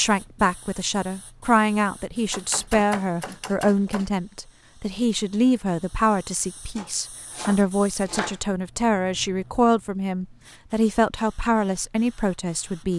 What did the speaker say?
shrank back with a shudder, crying out that he should spare her her own contempt, that he should leave her the power to seek peace, and her voice had such a tone of terror as she recoiled from him that he felt how powerless any protest would be.